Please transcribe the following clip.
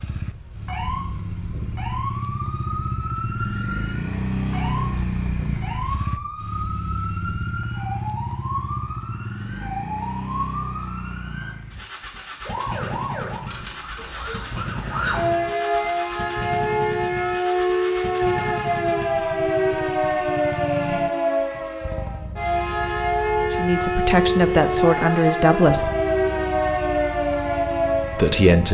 Needs a protection of that sort under his doublet. That he enters